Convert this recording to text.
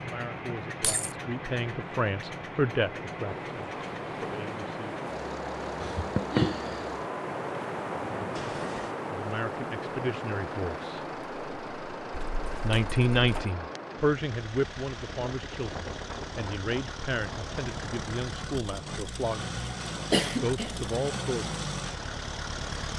America was at last repaying to France her debt of gratitude. American Expeditionary Force. 1919. Pershing had whipped one of the farmer's children, and the enraged parent intended to give the young schoolmaster a flogging. Ghosts of all sorts